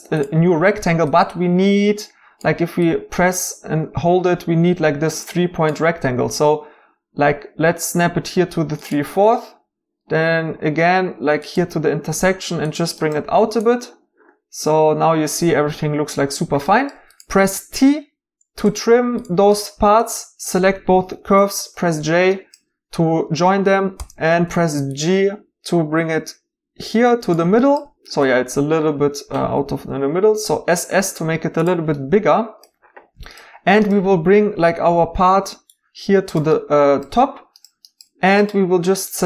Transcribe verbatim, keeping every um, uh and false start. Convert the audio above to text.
a new rectangle, but we need, like if we press and hold it, we need like this three point rectangle. So like let's snap it here to the three fourths, then again like here to the intersection and just bring it out a bit. So now you see everything looks like super fine. Press T to trim those parts, select both curves, press J to join them, and press G to bring it here to the middle. So yeah, it's a little bit uh, out of in the middle. So S S to make it a little bit bigger. And we will bring like our part here to the uh, top, and we will just